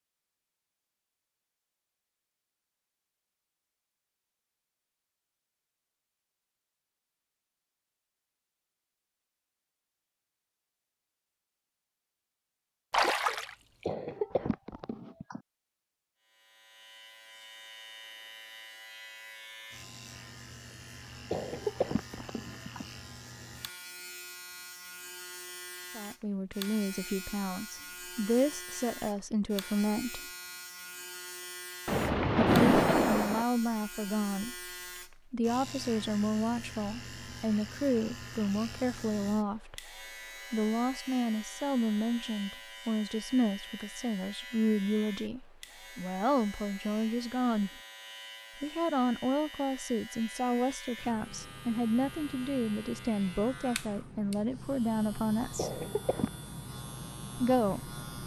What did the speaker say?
Thought we were to lose a few pounds. This set us into a ferment. A breath and a loud laugh were gone. The officers are more watchful, and the crew go more carefully aloft. The lost man is seldom mentioned, or is dismissed with a sailor's rude eulogy. Well, poor George is gone. We had on oilcloth suits and sou'wester caps, and had nothing to do but to stand bolt upright and let it pour down upon us. Go,